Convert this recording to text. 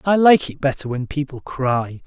I like it better when people cry.